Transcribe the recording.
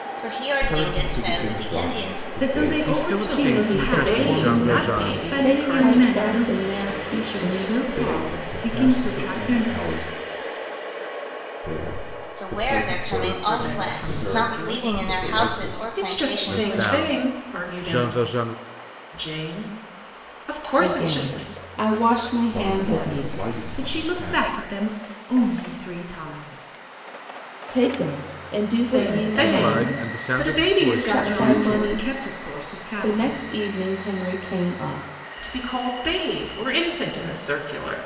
For he ordained and said that the Indians he still abstained from the Christian Jean Valjean. So aware of their coming, all fled, some leaving in their houses or plantations. It's just the same thing, Jean Valjean. Jane? Of course it's just the same. I washed my hands at you. But she looked back at them only 3 times. Take them. And do so but a baby has got no money kept, of course, with Catherine. The next evening, Henry came up. To be called babe or infant in the circular.